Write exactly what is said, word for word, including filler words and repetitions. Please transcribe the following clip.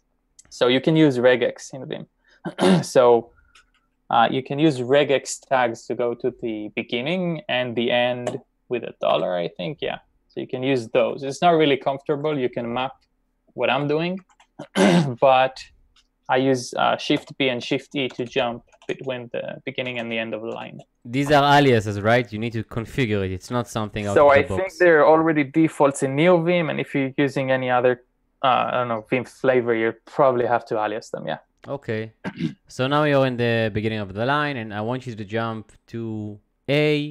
So you can use regex in Vim. So uh, you can use regex tags to go to the beginning and the end with a dollar, I think. Yeah. So you can use those. It's not really comfortable. You can map what I'm doing, but I use uh, Shift B and Shift E to jump between the beginning and the end of the line. These are aliases, right? You need to configure it. It's not something out so of the box. So I think there are already defaults in NeoVim, and if you're using any other, uh, I don't know, Vim flavor, you probably have to alias them, yeah. Okay. So now you're in the beginning of the line, and I want you to jump to A.